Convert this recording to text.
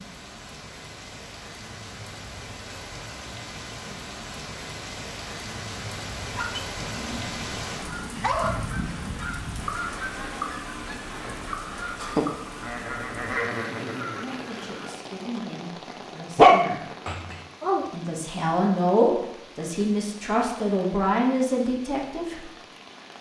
Does Helen know? Does he mistrust that O'Brien is a detective?